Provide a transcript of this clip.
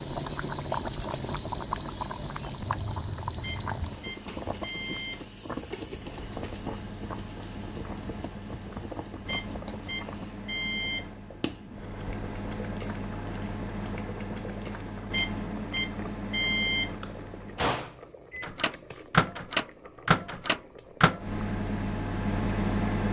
(no speech)